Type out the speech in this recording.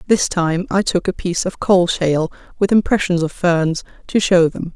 This time I took a piece of coal shale with impressions of ferns to show them.